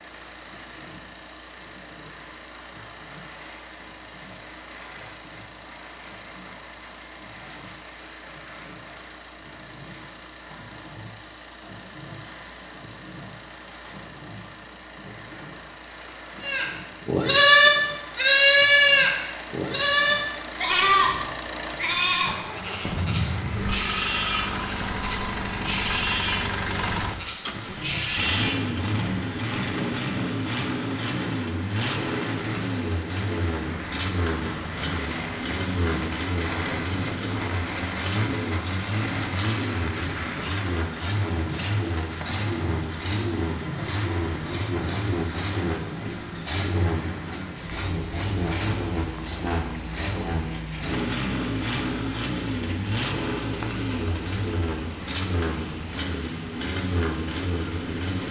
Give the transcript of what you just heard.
(no speech)